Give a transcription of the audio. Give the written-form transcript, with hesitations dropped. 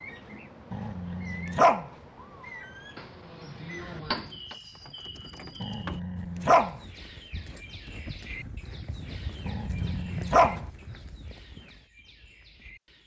(no speech)